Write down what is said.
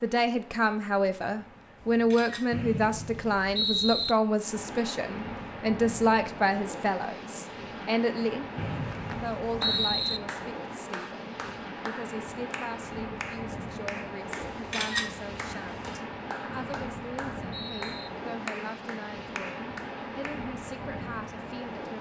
The day had come, however, when a workman who thus declined was looked on with suspicion and disliked by his fellows, and at length, though all had liked and respected Stephen, because he steadfastly refused to join the rest, he found himself shunned. Other was Louisa, who, though her love denied thrall, hid in her secret heart a fear that her